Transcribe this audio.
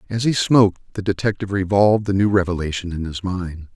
As he smoked, the detective revolved the new revelation in his mind.